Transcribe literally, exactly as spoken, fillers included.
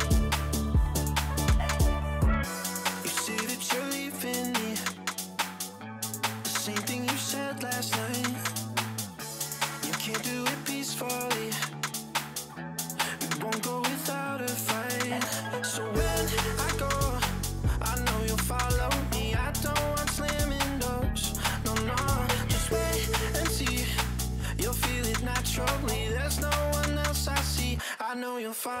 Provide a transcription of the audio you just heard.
You say that you're leaving me, the same thing you said last night. You can't do it peacefully, it won't go without a fight. So when I go, I know you'll follow me. I don't want slamming doors, no, no. Just wait and see, you'll feel it naturally. There's no one else I see, I know you'll follow.